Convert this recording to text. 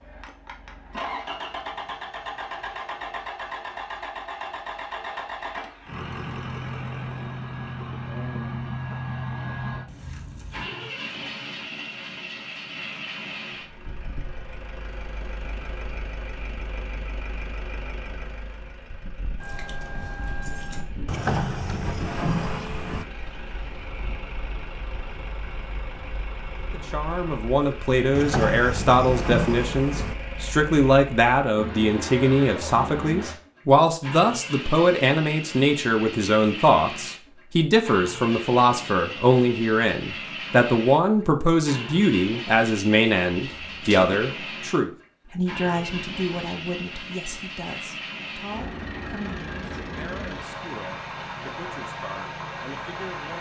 Charm of one of Plato's or Aristotle's definitions, strictly like that of the Antigone of Sophocles. Whilst thus the poet animates nature with his own thoughts, he differs from the philosopher only herein, that the one proposes beauty as his main end, the other, truth. And he drives me to do what I wouldn't. Yes, he does. Tall, coming days. Arrow and squirrel, the butcher's cart, and the figure of